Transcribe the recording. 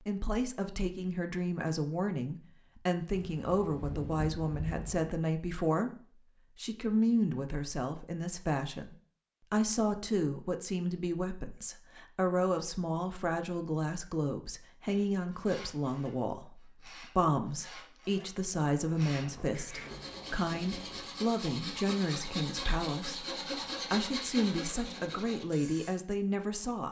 In place of taking her dream as a warning, and thinking over what the wise woman had said the night before, she communed with herself in this fashion. I saw, too, what seemed to be weapons, a row of small, fragile glass globes hanging on clips along the wall. Bombs, each the size of a man's fist. Kind, loving, generous king's palace. I should soon be such a great lady as they never saw.